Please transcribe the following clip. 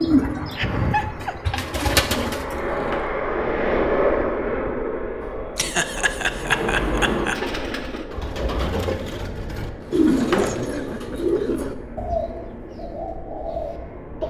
(no speech)